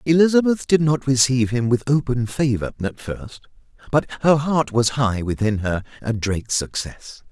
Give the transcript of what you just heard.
Elizabeth did not receive him with open favour at first, but her heart was high within her at Drake's success.